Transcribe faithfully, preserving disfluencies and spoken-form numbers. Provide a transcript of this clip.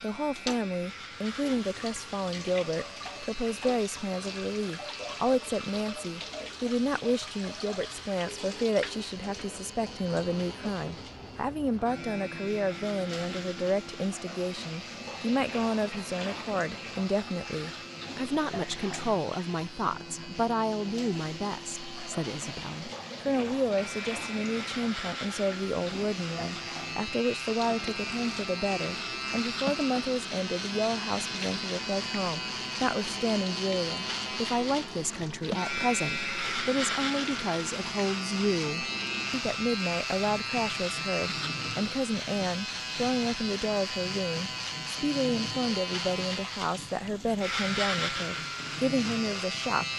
The whole family, including the crestfallen Gilbert, proposed various plans of relief, all except Nancy, who did not wish to meet Gilbert's glance for fear that she should have to suspect him of a new crime. Having embarked on a career of villainy under her direct instigation, he might go on of his own accord, indefinitely. "I've not much control of my thoughts, but I'll do my best," said Isabel. Colonel Wheeler suggested a new chain pump instead of the old wooden one, after which the water took a turn for the better, and before the month was ended, the Yellow House began to look like home, notwithstanding Julia. "If I like this country at present, it is only because it holds you." At midnight, a loud crash was heard, and Cousin Anne, throwing open the door of her room, speedily informed everybody in the house that her bed had come down with her, giving her nerves a shock